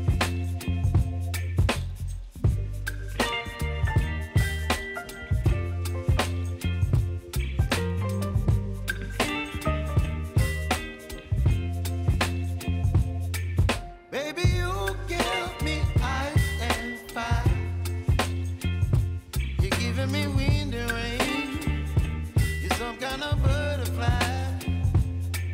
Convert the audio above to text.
(no speech)